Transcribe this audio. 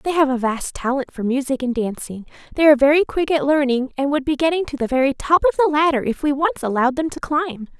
They have a vast talent for music and dancing. They are very quick at learning and would be getting to the very top of the ladder if we once allowed them to climb.